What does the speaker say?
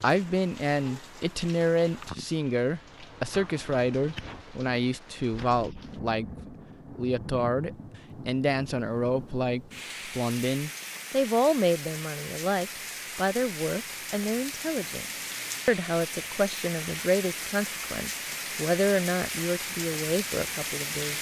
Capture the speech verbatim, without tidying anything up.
I've been an itinerant singer, a circus rider, when I used to vault like leotard and dance on a rope like Blondin. They've all made their money alike by their work and their intelligence. I've heard how it's a question of the greatest consequence whether or not you are to be away for a couple of days.